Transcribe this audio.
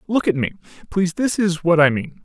Look at me. Please, this is what I mean.